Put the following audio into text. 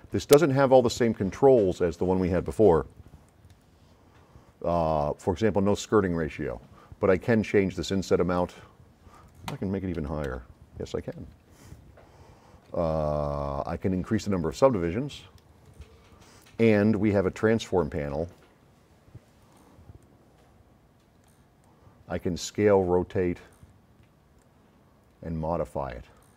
This doesn't have all the same controls as the one we had before. For example, no skirting ratio, but I can change this inset amount. I can make it even higher. Yes, I can. I can increase the number of subdivisions, and we have a transform panel. I can scale, rotate, and modify it.